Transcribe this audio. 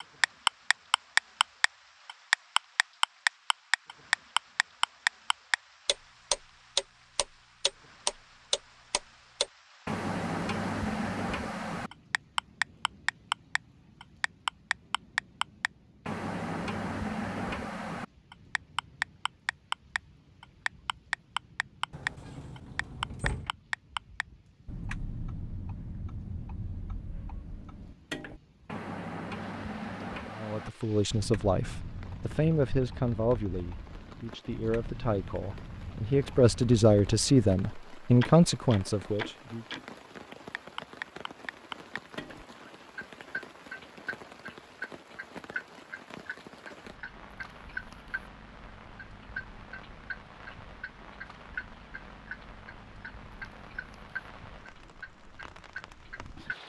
At the foolishness of life. The fame of his convolvuli reached the ear of the Taiko, and he expressed a desire to see them, in consequence of which